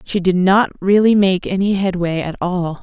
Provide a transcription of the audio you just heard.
She did not really make any headway at all.